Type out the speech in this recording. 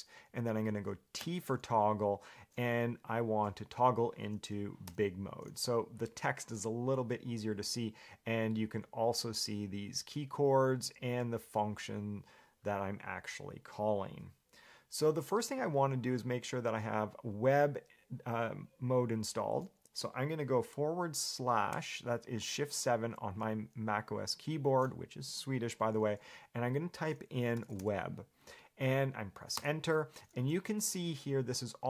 and then I'm going to go T for toggle, and I want to toggle into big mode. So the text is a little bit easier to see, and you can also see these key chords and the function that I'm actually calling. So the first thing I want to do is make sure that I have web mode installed. So I'm going to go / that is Shift-7 on my macOS keyboard, which is Swedish, by the way, and I'm going to type in web. And I press enter, and you can see here this is